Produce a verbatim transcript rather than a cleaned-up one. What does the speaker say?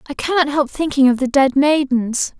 I cannot help thinking of the dead maidens.